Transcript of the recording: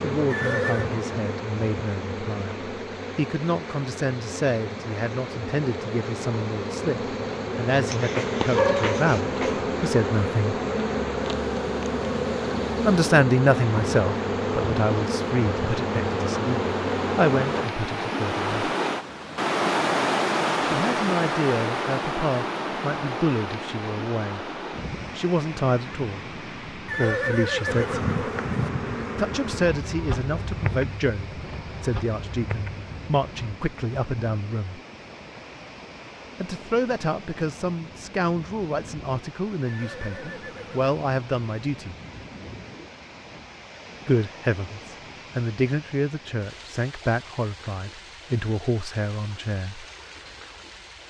The warden hung his head and made no reply. He could not condescend to say that he had not intended to give his son-in-law the slip, and as he had not the courage to avow it, he said nothing. Understanding nothing myself, but that I was free to put it better to sleep, I went and put it accordingly. I had an idea that her papa might be bullied if she were away. She wasn't tired at all, or at least she said so. Such absurdity is enough to provoke Job, said the Archdeacon, marching quickly up and down the room. And to throw that up because some scoundrel writes an article in a newspaper, well, I have done my duty. Good heavens! And the dignitary of the church sank back horrified into a horsehair armchair.